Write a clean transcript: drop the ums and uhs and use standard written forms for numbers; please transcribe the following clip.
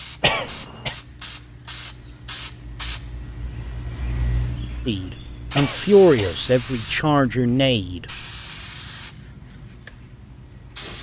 And furious every charger neighed.